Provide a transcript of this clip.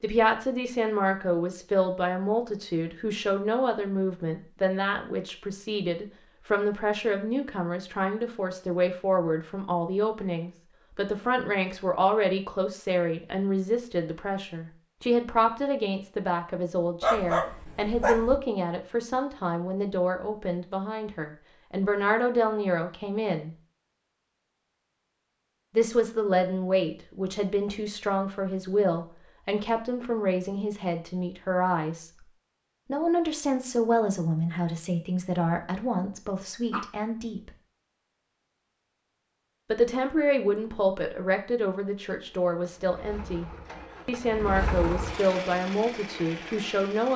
The Piazza di San Marco was filled by a multitude who showed no other movement than that which proceeded from the pressure of newcomers trying to force their way forward from all the openings. But the front ranks were already close serried and resisted the pressure. She had propped it against the back of his old chair, and had been looking at it for some time when the door opened behind her, and Bernardo del Nero came in. This was the leaden weight which had been too strong for his will, and kept him from raising his head to meet her eyes. No one understands so well as a woman how to say things that are at once both sweet and deep. But the temporary wooden pulpit erected over the church door was still empty. San Marco was filled by a multitude who showed no